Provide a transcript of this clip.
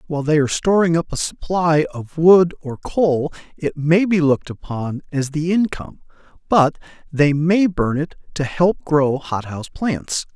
While they are storing up a supply of wood or coal, it may be looked upon as the income, but they may burn it to help grow hothouse plants.